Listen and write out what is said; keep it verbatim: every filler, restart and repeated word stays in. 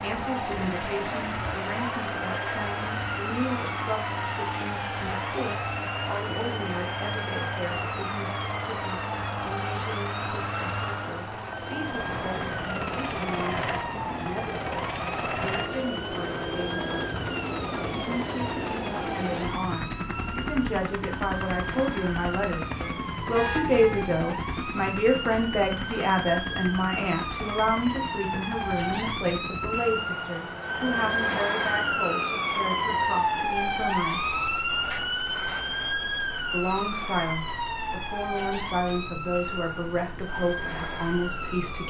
ample communication, arranging about training, renewal of job descriptions, and of course, all the ordinary everyday care of business, sickness, and maintenance, sick, and so forth. These were provided in the usual manner as inevitable, and the students were engaged. And an arm. You can judge of it by what I told you in my letters. Well, two days ago, my dear friend begged the abbess and my aunt to allow me to sleep in her room in the place of the lay sister, who having a very bad cold was carried for cough to the infirmary. A long silence, the forlorn silence of those who are bereft of hope and have almost ceased to